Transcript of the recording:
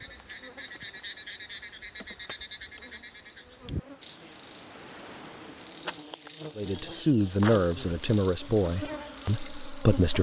To soothe the nerves of a timorous boy, but Mr.